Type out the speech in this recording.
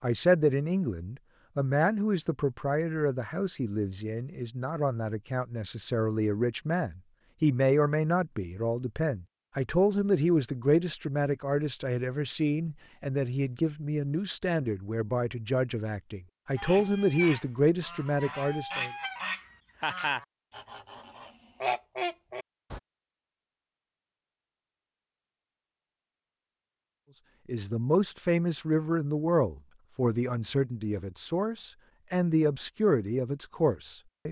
I said that in England, a man who is the proprietor of the house he lives in is not on that account necessarily a rich man. He may or may not be, it all depends. I told him that he was the greatest dramatic artist I had ever seen, and that he had given me a new standard whereby to judge of acting. I told him that he was the greatest dramatic artist I had... is the most famous river in the world, for the uncertainty of its source and the obscurity of its course.